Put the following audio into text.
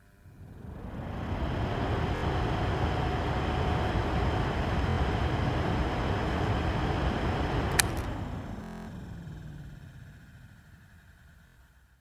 (no speech)